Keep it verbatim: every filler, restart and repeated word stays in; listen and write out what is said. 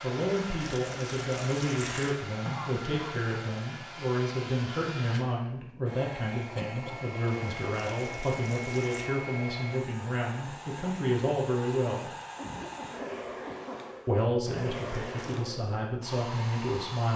The lower people, as it got overly spiritual, will take care of them, or as have been hurt in their mind, or that kind of thing, observed Mister Rattle, plucking up a little cheerfulness and looking round. The country is all very well. Well, said Mister Pickwick with a sigh, but softening into a smile.